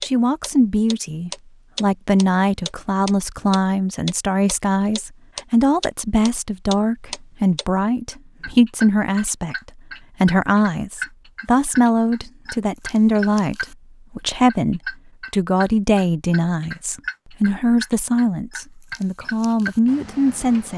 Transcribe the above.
She walks in beauty, like the night of cloudless climes and starry skies, and all that's best of dark and bright mutes in her aspect, and her eyes, thus mellowed to that tender light which heaven to gaudy day denies. And hers the silence and the calm of mute insensate.